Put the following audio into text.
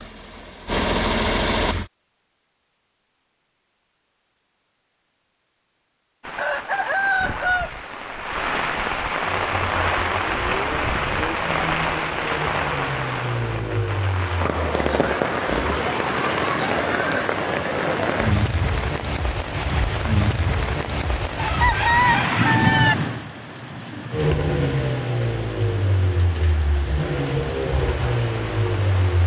(no speech)